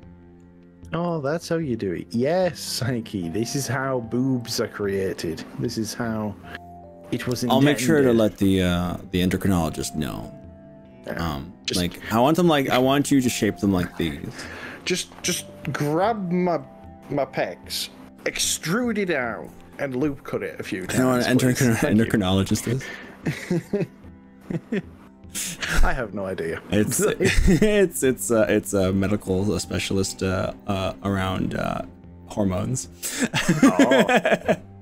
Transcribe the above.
Oh, that's how you do it. Yes, Psyche. This is how boobs are created. This is how it was intended. I'll make sure to let the endocrinologist know. Like I want you to shape them like these. Just grab my pecs, extrude it out, and loop cut it a few times. You know what an endocrinologist is? I have no idea. It's a medical specialist around hormones. Oh.